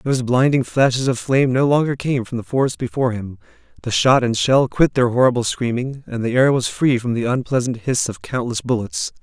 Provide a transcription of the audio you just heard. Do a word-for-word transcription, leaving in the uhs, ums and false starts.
Those blinding flashes of flame no longer came from the forest before him. The shot and shell quit their horrible screaming, and the air was free from the unpleasant hiss of countless bullets.